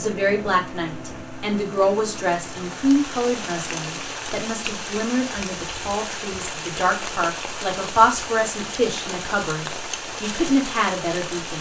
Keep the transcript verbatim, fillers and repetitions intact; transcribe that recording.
It was a very black night, and the girl was dressed in cream-colored muslin that must have glimmered under the tall trees of the dark park like a phosphorescent fish in a cupboard. You couldn't have had a better beacon.